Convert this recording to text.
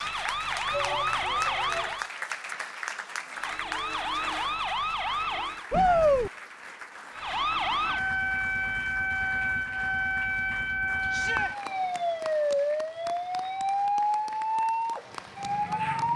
(no speech)